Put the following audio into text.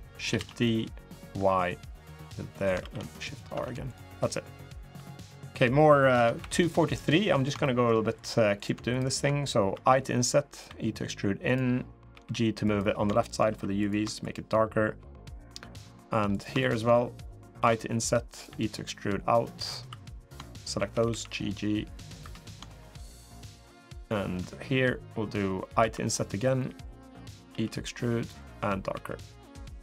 Shift D, Y, there, and Shift R again. That's it. Okay, more 243. I'm just gonna go a little bit, keep doing this thing. So I to inset, E to extrude in, G to move it on the left side for the UVs, make it darker. And here as well, I to inset, E to extrude out, select those, GG. And here we'll do I to inset again, E to extrude, and darker.